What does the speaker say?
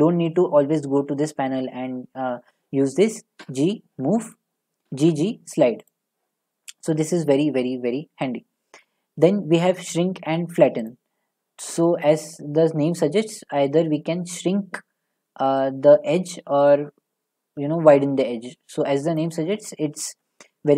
don't need to always go to this panel and use this move GG slide. So this is very handy. Then we have shrink and flatten. So as the name suggests, either we can shrink the edge or widen the edge. So as the name suggests, it's very